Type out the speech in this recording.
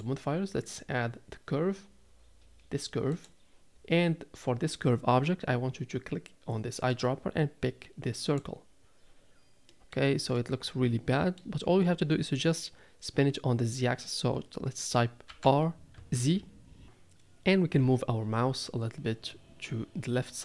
modifiers. Let's add the curve, this curve. And for this curve object, I want you to click on this eyedropper and pick this circle. Okay, so it looks really bad, but all you have to do is to just spin it on the z-axis. So let's type RZ, and we can move our mouse a little bit to the left